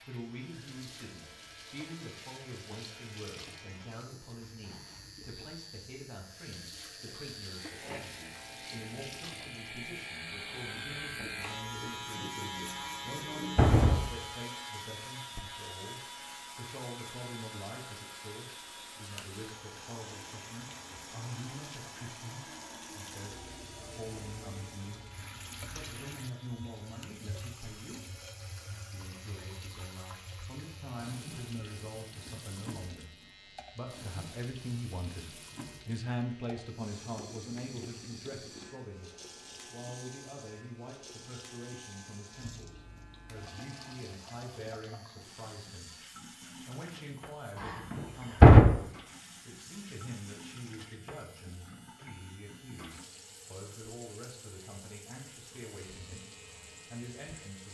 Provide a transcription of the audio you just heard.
But Ulrich Jerusalem, feeling the folly of wasting words, went down upon his knees to place the head of our friend, the prisoner of society, in a more comfortable position before beginning to examine the previous. No one that takes possession after all, to solve the problem of life as it source, is not the risk of horrible suffering. Are you not a Christian? He said, falling on his knees. But when you have no more money, let me pay you. The infuriated Bernard. From this time, the prisoner resolved to suffer no longer, but to have everything he wanted. His hand placed upon his heart was unable to redress its throbbing, while with the other he wiped the perspiration from his temples. Her beauty and high bearing surprised him, and when she inquired what had become of her, it seemed to him that she was the judge and he the accused, both with all the rest of the company anxiously awaiting him, and his entrance was